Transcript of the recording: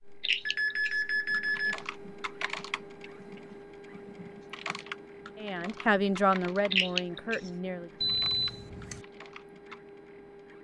And, having drawn the red moreen curtain nearly